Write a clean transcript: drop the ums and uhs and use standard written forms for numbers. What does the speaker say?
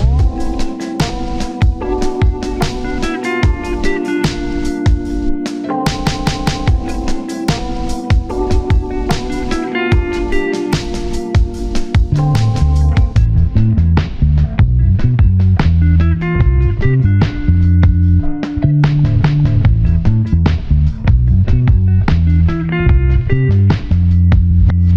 (no speech)